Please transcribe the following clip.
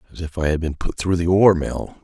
as if I had been put through the ore mill.